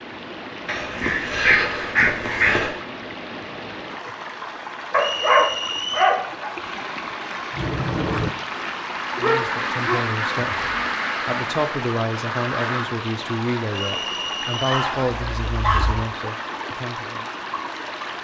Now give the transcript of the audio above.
At the top of the rise, I found Evans reduced to relay work, and Bowers followed the decision on Hustle Motor.